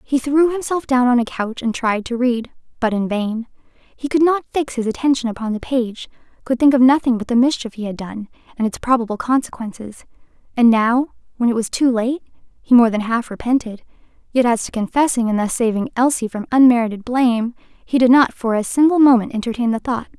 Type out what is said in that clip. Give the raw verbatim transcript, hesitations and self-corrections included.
He threw himself down on a couch and tried to read, but in vain. He could not fix his attention upon the page, could think of nothing but the mischief he had done, and its probable consequences. And now, when it was too late, he more than half repented. Yet as to confessing and thus saving Elsie from unmerited blame, he did not for a single moment entertain the thought.